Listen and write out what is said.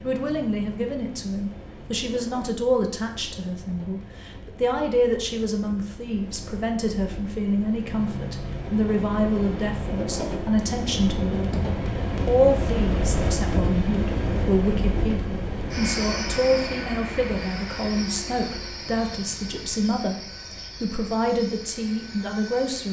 would willingly have given it to him, for she was not at all attached to her thimble, but the idea that she was among thieves prevented her from feeling any comfort in the revival of deference and attention toward her. All thieves, except Robin Hood, were wicked people, and saw a tall female figure by the column of smoke, doubtless the gipsy mother, who provided the tea and other groceries.